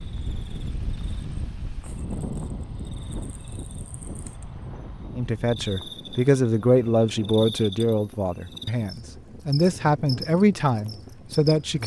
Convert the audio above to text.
Came to fetch her because of the great love she bore to her dear old father. Hands. And this happened every time so that she